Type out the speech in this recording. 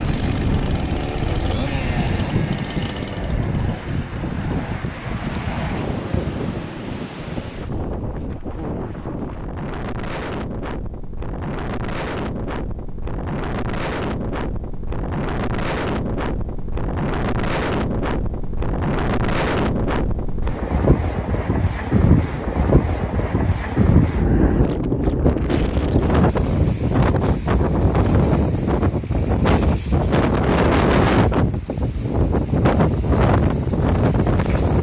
(no speech)